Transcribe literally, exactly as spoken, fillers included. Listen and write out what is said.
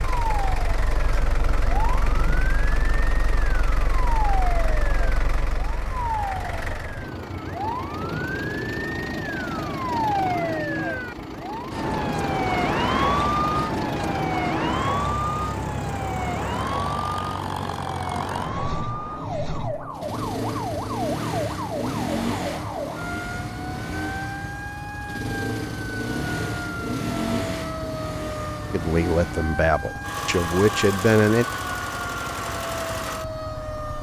We let them babble, which of which had been an it.